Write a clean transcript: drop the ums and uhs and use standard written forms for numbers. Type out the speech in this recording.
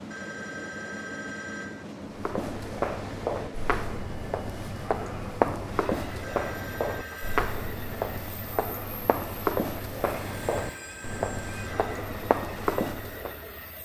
(no speech)